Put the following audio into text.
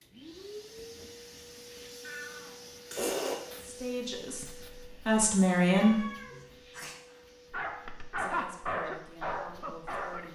Stages? Asked Marion.